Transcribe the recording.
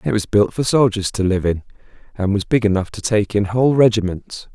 It was built for soldiers to live in, and was big enough to take in whole regiments.